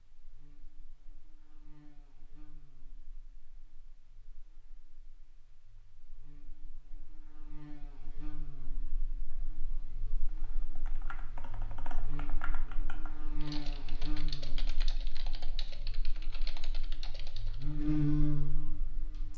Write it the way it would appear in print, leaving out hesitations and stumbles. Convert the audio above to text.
(no speech)